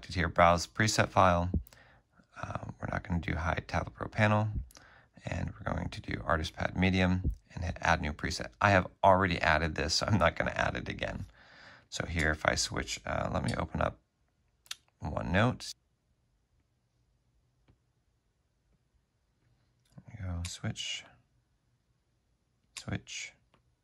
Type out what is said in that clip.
to here, browse preset file. We're not going to do hide tablet pro panel, and we're going to do artist pad medium and hit add new preset. I have already added this, so I'm not going to add it again. So here, if I switch, let me open up OneNote. There we go, switch.